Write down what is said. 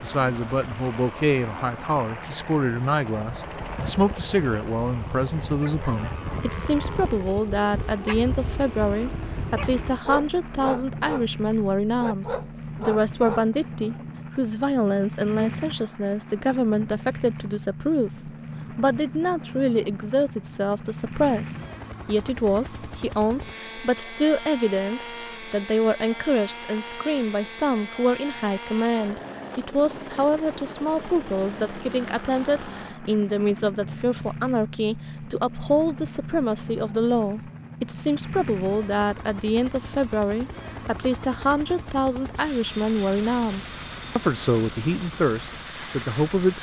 Besides a buttonhole bouquet and a high collar, he sported an eyeglass and smoked a cigarette while in the presence of his opponent. It seems probable that at the end of February, at least 100,000 Irishmen were in arms. The rest were banditti, whose violence and licentiousness the government affected to disapprove, but did not really exert itself to suppress. Yet it was, he owned, but too evident that they were encouraged and screened by some who were in high command. It was, however, to small purpose that Keating attempted, in the midst of that fearful anarchy, to uphold the supremacy of the law. It seems probable that at the end of February, at least 100,000 Irishmen were in arms. Suffered so with the heat and thirst that the hope of